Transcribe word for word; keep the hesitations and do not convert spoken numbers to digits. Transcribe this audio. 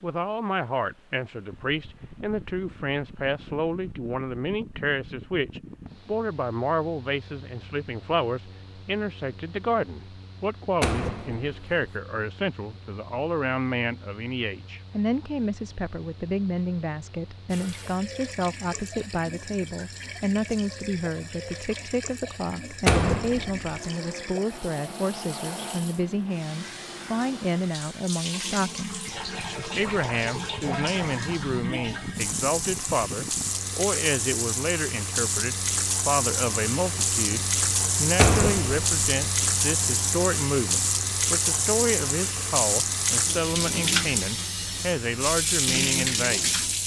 "With all my heart," answered the priest, and the two friends passed slowly to one of the many terraces which, bordered by marble vases and sleeping flowers, intersected the garden. What qualities in his character are essential to the all-around man of any age? And then came Missus Pepper with the big mending basket, and ensconced herself opposite by the table, and nothing was to be heard but the tick-tick of the clock and an occasional dropping of a spool of thread or scissors from the busy hands flying in and out among the stockings. Abraham, whose name in Hebrew means exalted father, or as it was later interpreted, father of a multitude, naturally represents this historic movement, but the story of his call and settlement in Canaan has a larger meaning and value.